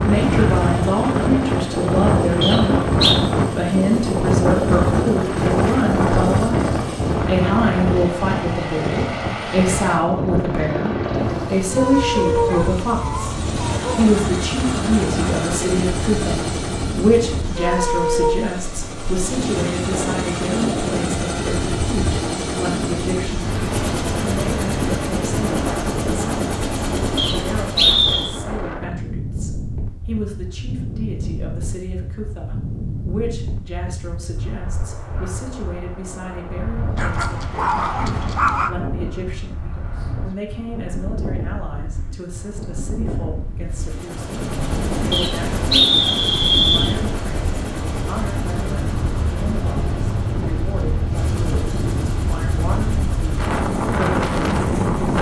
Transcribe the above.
Nature binds all creatures to love their young ones, a hen to preserve her food will run far away, a hind will fight with a bull, a sow with a bear, a silly sheep with a fox. He is the chief deity of the city of Cuthah, which, Jastrow suggests, was situated beside a burial place of the huge, like the Egyptians. He was the chief deity of the city of Cuthah, which, Jastrow suggests, was situated beside a burial place like the Egyptian. When they came as military allies to assist a city folk against their fears, they were honored by the land, rewarded by the iron water.